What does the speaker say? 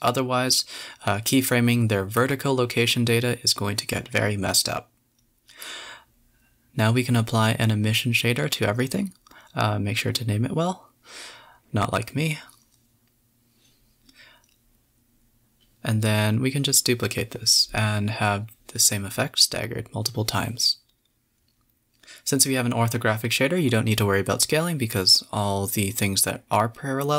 Otherwise, keyframing their vertical location data is going to get very messed up. Now we can apply an emission shader to everything. Make sure to name it well, not like me. And then we can just duplicate this and have the same effect staggered multiple times. Since we have an orthographic shader, you don't need to worry about scaling because all the things that are parallel